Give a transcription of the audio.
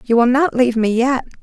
You will not leave me yet.